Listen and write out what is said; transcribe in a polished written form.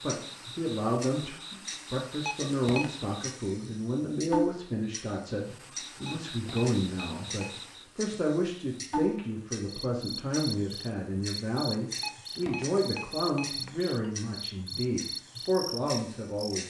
But he allowed them to breakfast from their own stock of food, and when the meal was finished, God said, "You must be going now, but first I wish to thank you for the pleasant time we have had in your valley. We enjoyed the clowns very much indeed. 4 clowns have always